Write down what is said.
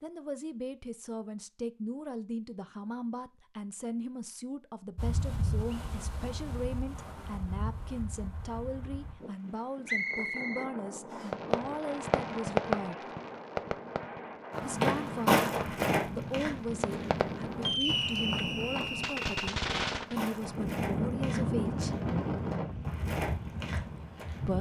Then the wazir bade his servants take Nur al-Din to the hammam bath and send him a suit of the best of his own, a special raiment and napkins and towelry and bowls and perfume burners and all else that was required. His grandfather, the old wazir, had bequeathed to him the whole of his property when he was but 4 years of age.